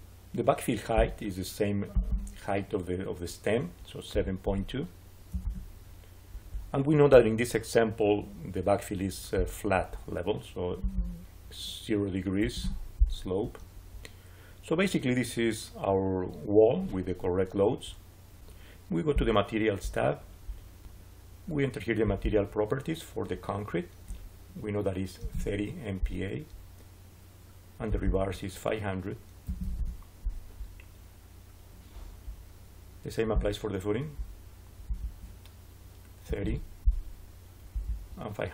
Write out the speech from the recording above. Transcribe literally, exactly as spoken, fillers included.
The backfill height is the same height of the, of the stem, so seven point two. And we know that in this example, the backfill is uh, flat level, so zero degrees slope. So basically this is our wall with the correct loads. We go to the Materials tab. We enter here the material properties for the concrete. We know that is thirty M P A, and the rebars is five hundred. The same applies for the footing, thirty and five